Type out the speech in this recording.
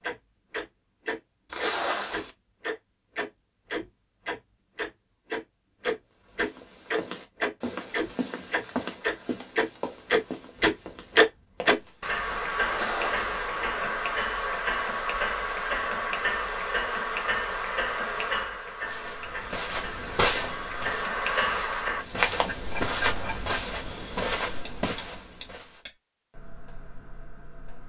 (no speech)